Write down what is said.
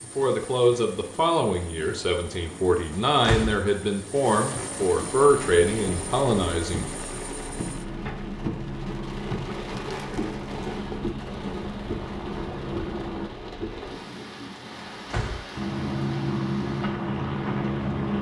Before the close of the following year, 1749, there had been formed for fur trading and colonizing.